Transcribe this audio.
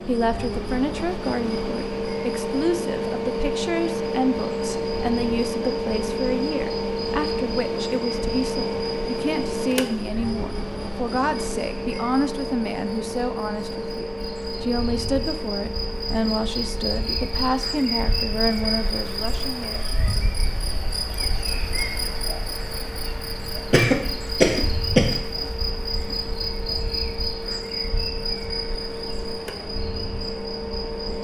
He left with the furniture of Gardencourt, exclusive of the pictures and books, and the use of the place for a year, after which it was to be sold. You can't deceive me any more. For God's sake, be honest with a man who's so honest with you. She only stood before it, and while she stood, the past came back to her in one of those rushing waves.